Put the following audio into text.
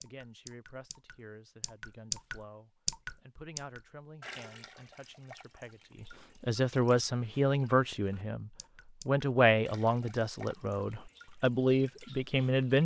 Again she repressed the tears that had begun to flow, and putting out her trembling hand and touching Mr. Peggotty, as if there was some healing virtue in him, went away along the desolate road. I believe it became an adventure.